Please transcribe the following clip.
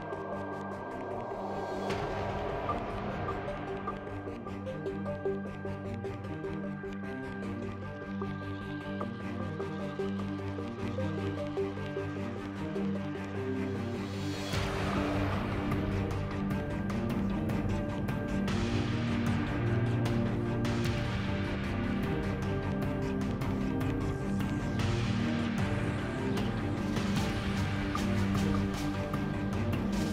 (no speech)